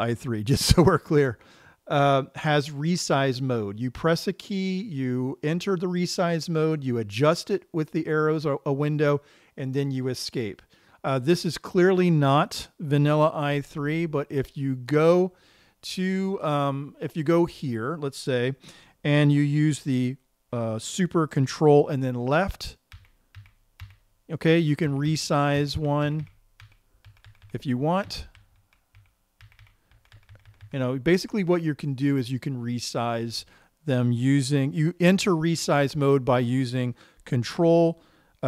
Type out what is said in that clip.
i3, just so we're clear, has resize mode. You press a key, you enter the resize mode, you adjust it with the arrows or a window, and then you escape. This is clearly not vanilla i3, but if you go to, here, let's say, and you use the super control and then left, okay, you can resize one if you want. You know, basically what you can do is you can resize them you enter resize mode by using control,